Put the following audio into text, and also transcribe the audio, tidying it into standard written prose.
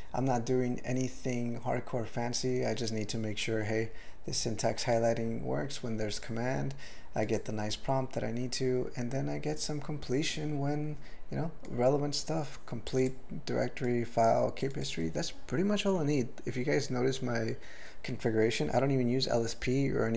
I'm not doing anything hardcore fancy. I just need to make sure, hey, the syntax highlighting works when there's command. I get the nice prompt that I need to, and then I get some completion when, you know, relevant stuff, complete directory, file, keep history. That's pretty much all I need. If you guys notice my configuration, I don't even use LSP or any